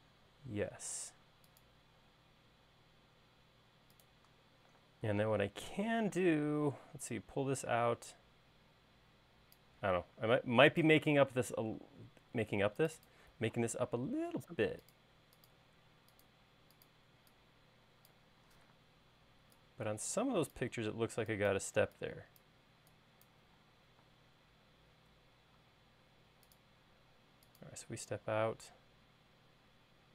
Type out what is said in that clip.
Yes. And then what I can do, let's see, pull this out. I don't know. I might be making this up a little bit. But on some of those pictures, it looks like I got a step there. All right, so we step out.